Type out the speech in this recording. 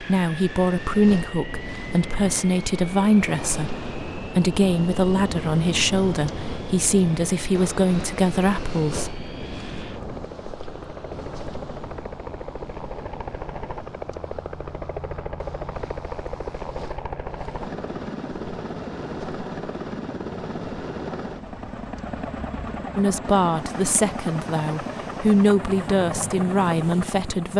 Now he bore a pruning hook and personated a vine-dresser, and again with a ladder on his shoulder he seemed as if he was going to gather apples. As bard the second thou, who nobly durst in rhyme unfettered